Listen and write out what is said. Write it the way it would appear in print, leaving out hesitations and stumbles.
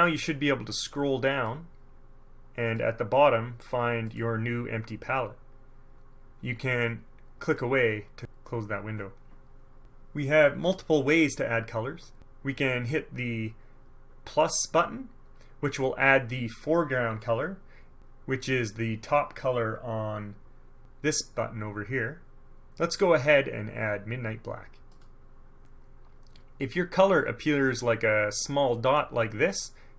Now you should be able to scroll down and at the bottom find your new empty palette. You can click away to close that window. We have multiple ways to add colors. We can hit the plus button, which will add the foreground color, which is the top color on this button over here. Let's go ahead and add Midnight Black. If your color appears like a small dot like this,